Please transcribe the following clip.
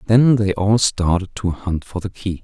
Then they all started to hunt for the key.